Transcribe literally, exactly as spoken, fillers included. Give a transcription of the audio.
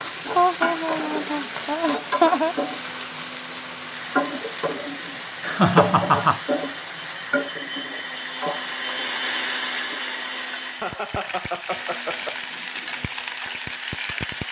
(no speech)